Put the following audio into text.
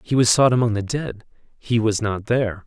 He was sought among the dead. He was not there.